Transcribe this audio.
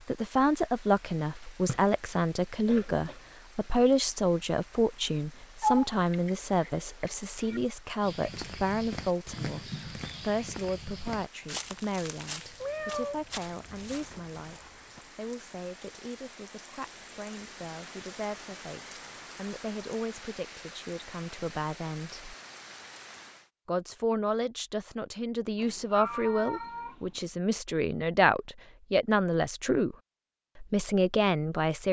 that the founder of Luckenough was Alexander Kaluga, a Polish soldier of fortune, sometime in the service of Sir Cecilius Calvert, Baron of Baltimore, First Lord Proprietary of Maryland. But if I fail and lose my life, they will say that Edith was a crack-brained girl who deserved her fate, and that they had always predicted she would come to a bad end. God's foreknowledge doth not hinder the use of our free will, which is a mystery, no doubt, yet none the less true. Missing again by a